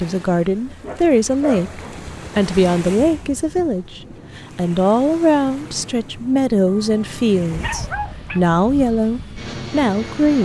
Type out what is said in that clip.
There's a garden, there is a lake, and beyond the lake is a village, and all around stretch meadows and fields, now yellow, now green.